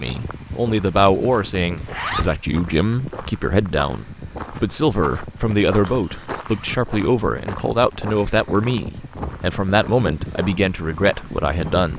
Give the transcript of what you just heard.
me. Only the bow oar saying, "Is that you, Jim? Keep your head down." But Silver, from the other boat, looked sharply over and called out to know if that were me. And from that moment, I began to regret what I had done.